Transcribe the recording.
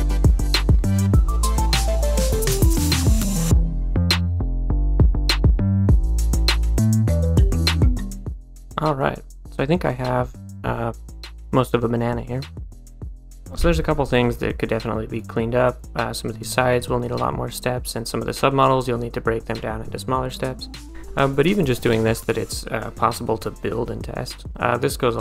All right, so I think I have most of a banana here. So there's a couple things that could definitely be cleaned up. Some of these sides will need a lot more steps, and some of the submodels you'll need to break them down into smaller steps. But even just doing this, that it's possible to build and test. This goes